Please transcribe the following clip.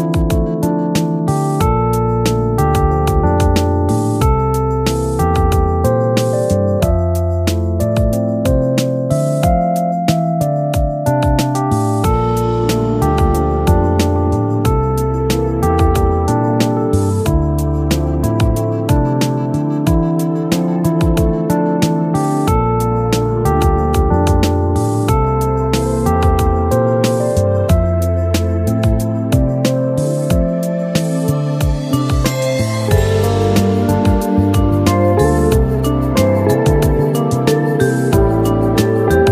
(no speech)